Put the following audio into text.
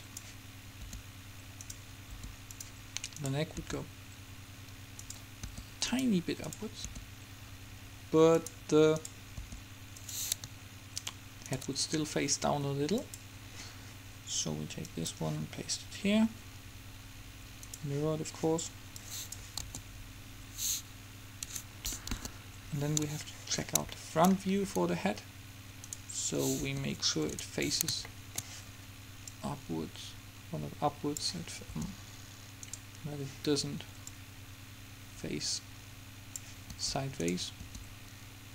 The neck would go a tiny bit upwards, but the head would still face down a little. So we take this one and paste it here, mirror it of course, and then we have to check out the front view for the head. So we make sure it faces upwards, that it doesn't face sideways.